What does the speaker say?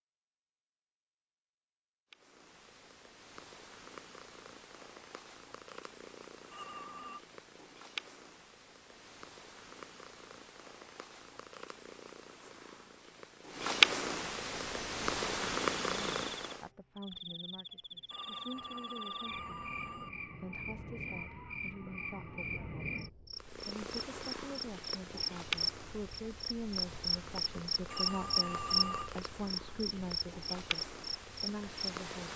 At the fountain in the marketplace, he seemed to read Lou's sympathy, then tossed his head and remained thoughtful for a moment. Then he took a step in the direction of the traveler, who appeared to be immersed in reflections which were not very serene, as one scrutinizes a viper. The master of the house